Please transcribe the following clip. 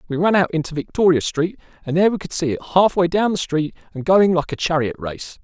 We ran out into Victoria Street, and there we could see it halfway down the street and going like a chariot race.